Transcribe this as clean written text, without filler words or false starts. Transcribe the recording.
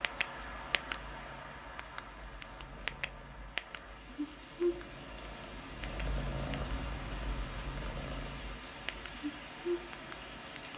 (no speech)